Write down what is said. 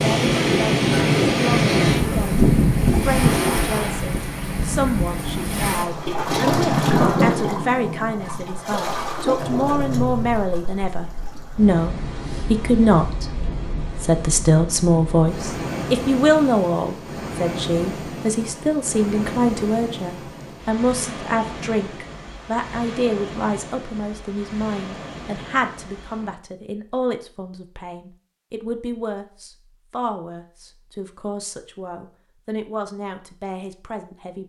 Someone she cared, and which, out of the very kindness of his heart, talked more and more merrily than ever. No, he could not, said the still small voice. If you will know all, said she, as he still seemed inclined to urge her, I must have drink. That idea would rise uppermost in his mind, and had to be combated in all its forms of pain. It would be worse, far worse, to have caused such woe, than it was now to bear his present heavy